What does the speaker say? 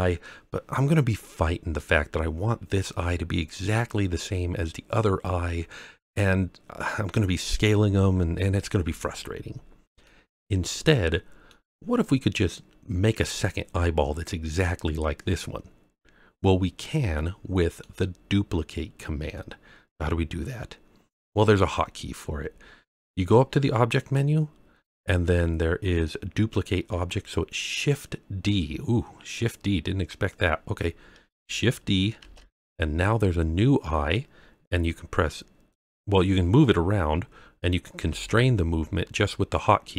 eye, but I'm going to be fighting the fact that I want this eye to be exactly the same as the other eye, and I'm going to be scaling them, and it's going to be frustrating. Instead, what if we could just make a second eyeball that's exactly like this one? Well, we can with the duplicate command. How do we do that? Well, there's a hotkey for it. You go up to the object menu, and then there is duplicate object, so it's Shift D. Ooh, Shift D, didn't expect that. Okay, Shift D, and now there's a new eye, and you can press, well, you can move it around, and you can constrain the movement just with the hotkey.